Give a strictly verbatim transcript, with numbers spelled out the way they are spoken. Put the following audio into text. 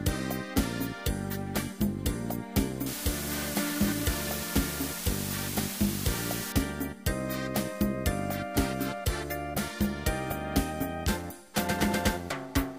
(no speech)